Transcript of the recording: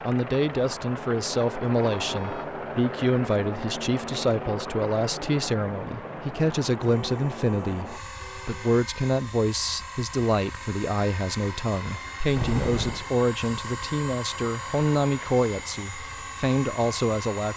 On the day destined for his self-immolation, Rikyū invited his chief disciples to a last tea ceremony. He catches a glimpse of infinity, but words cannot voice his delight, for the eye has no tongue. Painting owes its origin to the tea master Honnami Koyatsu, famed also as a lacquer